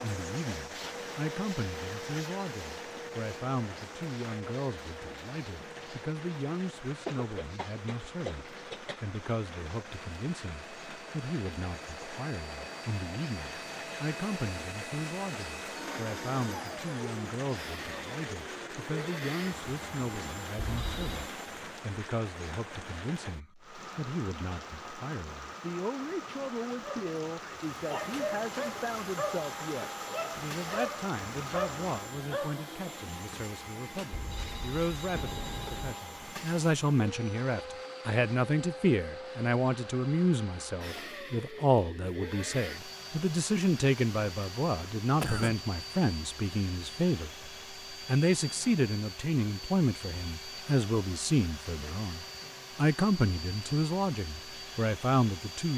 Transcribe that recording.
In the evening, I accompanied him to his lodging, where I found that the 2 young girls were delighted because the young Swiss nobleman had no servant, and because they hoped to convince him that he would not require one. In the evening, I accompanied him to his lodging, where I found that the 2 young girls were delighted because the young Swiss nobleman had no servant, and because they hoped to convince him that he would not require one. The only trouble with Bill is that he hasn't found himself yet. It was at that time that Bavois was appointed captain in the service of the Republic. He rose rapidly in profession, as I shall mention hereafter. I had nothing to fear, and I wanted to amuse myself with all that would be said. But the decision taken by Bavois did not prevent my friends speaking in his favor, and they succeeded in obtaining employment for him, as will be seen further on. I accompanied him to his lodging, where I found that the 2